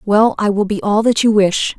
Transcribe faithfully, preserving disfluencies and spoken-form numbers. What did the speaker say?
Well, I will be all that you wish.